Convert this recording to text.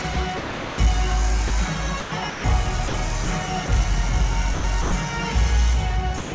(no speech)